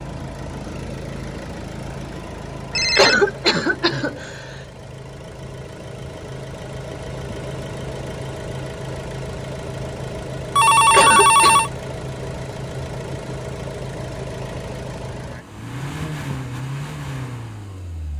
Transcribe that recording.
(no speech)